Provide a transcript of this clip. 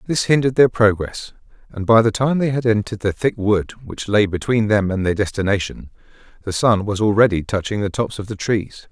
This hindered their progress, and by the time they had entered the thick wood which lay between them and their destination, the sun was already touching the tops of the trees.